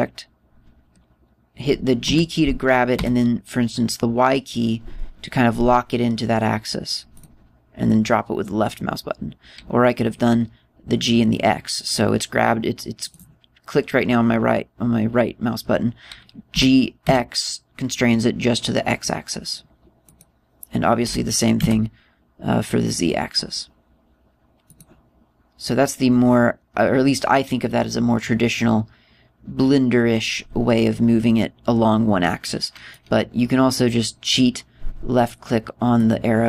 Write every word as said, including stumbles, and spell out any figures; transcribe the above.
hit the G key to grab it, and then, for instance, the Y key to kind of lock it into that axis, and then drop it with the left mouse button. Or I could have done the G and the X. So it's grabbed, it's it's clicked right now on my right on my right mouse button. G X constrains it just to the X axis, and obviously the same thing uh, for the Z axis. So that's the more, or at least I think of that as a more traditional Blender-ish way of moving it along one axis. But you can also just cheat left click on the arrow